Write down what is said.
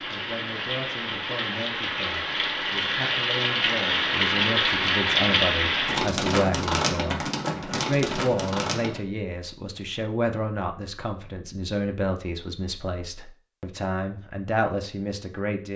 Nathaniel Burton, the parliamentary clerk, with Catiline Drake, was in luck to convince anybody as to where he was going. The great quarrel of later years was to show whether or not this confidence in his own abilities was misplaced. Of time, and doubtless he missed a great deal